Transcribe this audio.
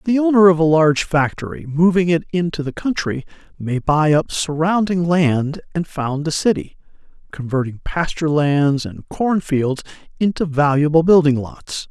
The owner of a large factory moving it into the country may buy up surrounding land and found a city, converting pasture lands and cornfields into valuable building lots.